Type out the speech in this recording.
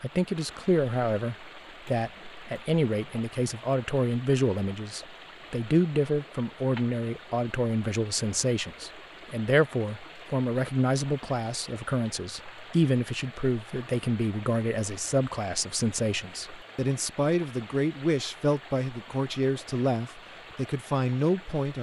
I think it is clear, however, that, at any rate in the case of auditory and visual images, they do differ from ordinary auditory and visual sensations, and therefore form a recognizable class of occurrences, even if it should prove that they can be regarded as a subclass of sensations. That in spite of the great wish felt by the courtiers to laugh, they could find no point